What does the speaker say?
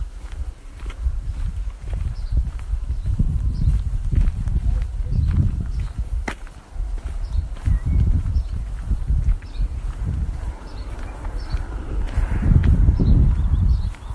(no speech)